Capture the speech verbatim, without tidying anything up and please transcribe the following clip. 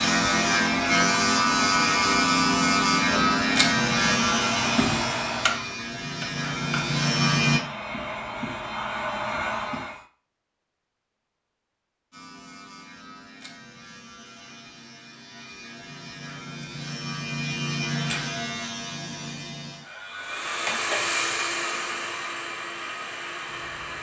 (no speech)